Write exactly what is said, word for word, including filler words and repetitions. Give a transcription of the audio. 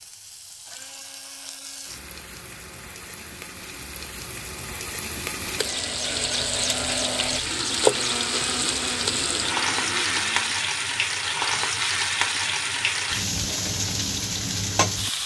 (no speech)